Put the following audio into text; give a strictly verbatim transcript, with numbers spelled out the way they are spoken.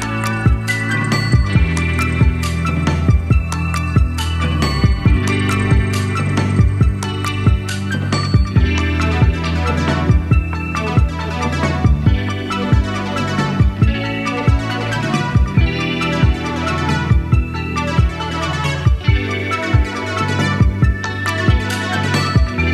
(no speech)